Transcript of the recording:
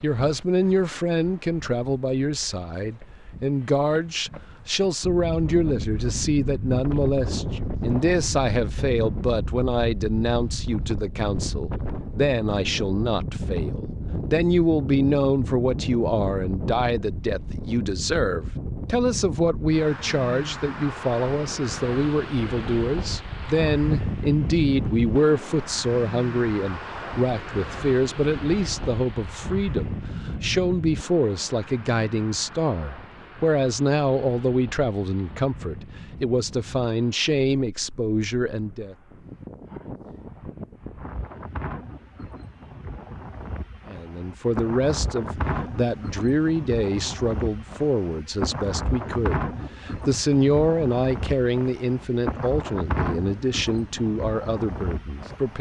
Your husband and your friend can travel by your side, and guards shall surround your litter to see that none molest you. In this I have failed, but when I denounce you to the council, then I shall not fail. Then you will be known for what you are and die the death you deserve. Tell us of what we are charged, that you follow us as though we were evildoers. Then, indeed, we were footsore, hungry, and racked with fears, but at least the hope of freedom shone before us like a guiding star. Whereas now, although we traveled in comfort, it was to find shame, exposure, and death. And for the rest of that dreary day struggled forwards as best we could, the Signor and I carrying the infinite alternately in addition to our other burdens.